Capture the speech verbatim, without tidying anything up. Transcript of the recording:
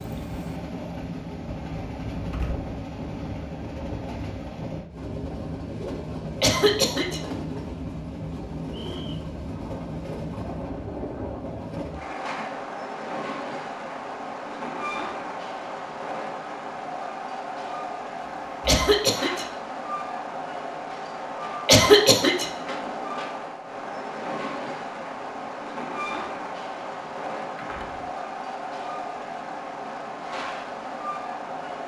(no speech)